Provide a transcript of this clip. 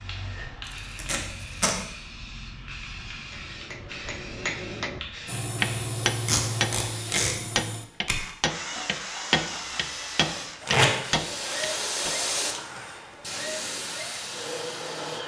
(no speech)